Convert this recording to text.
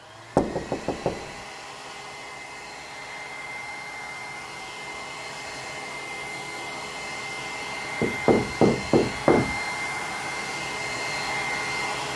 (no speech)